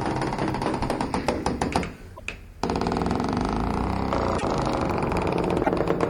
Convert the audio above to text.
(no speech)